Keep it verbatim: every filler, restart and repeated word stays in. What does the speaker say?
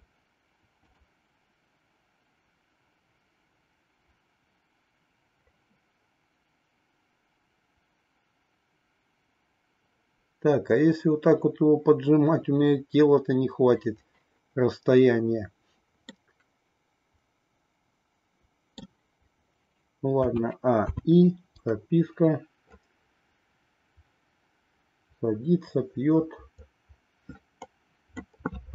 Так, а если вот так вот его поджимать, у меня тела-то не хватит расстояния. Ну ладно, а, и прописка. Садится, пьет.